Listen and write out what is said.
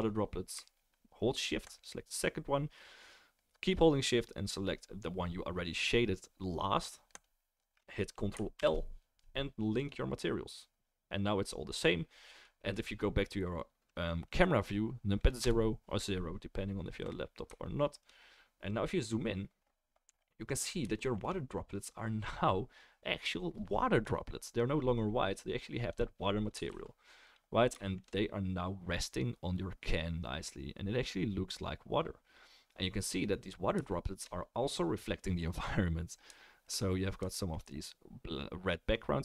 the droplets. Hold shift, select the second one, keep holding shift and select the one you already shaded last. Hit Ctrl L and link your materials. And now it's all the same. And if you go back to your camera view, numpad 0 or 0, depending on if you have a laptop or not. And now if you zoom in, you can see that your water droplets are now actual water droplets. They're no longer white, they actually have that water material, right? And they are now resting on your can nicely, and it actually looks like water. And you can see that these water droplets are also reflecting the environment. So you have got some of these red backgrounds